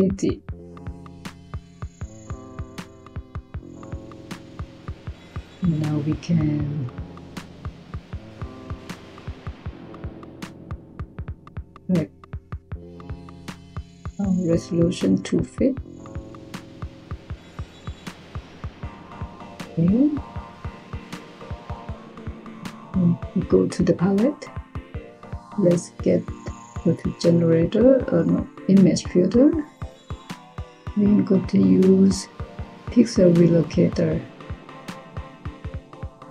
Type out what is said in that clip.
Sì. Now we can resolution to fit. Okay. We go to the palette. Let's go to generator, image filter. We're going to use pixel relocator.